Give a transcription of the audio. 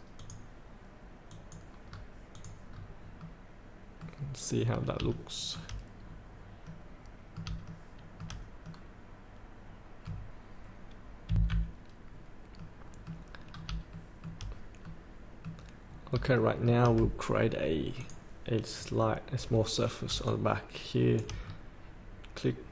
Let's see how that looks. Okay, right now we'll create a small surface on the back here. Click